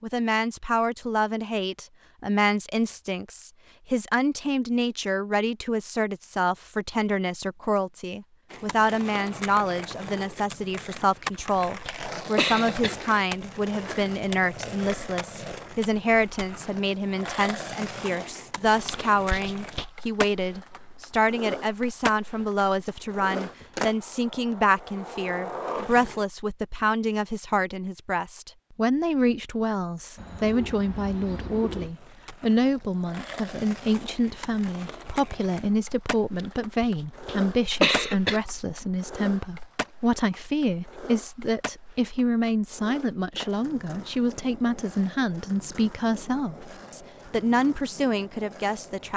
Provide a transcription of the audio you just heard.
With a man's power to love and hate, a man's instincts, his untamed nature ready to assert itself for tenderness or cruelty, without a man's knowledge of the necessity for self-control, where some of his kind would have been inert and listless, his inheritance had made him intense and fierce. Thus cowering, he waited, starting at every sound from below as if to run, then sinking back in fear, breathless with the pounding of his heart in his breast. When they reached Wells, they were joined by Lord Audley, a nobleman of an ancient family, popular in his deportment but vain, ambitious and restless in his temper. What I fear is that if he remains silent much longer, she will take matters in hand and speak herself. That none pursuing could have guessed the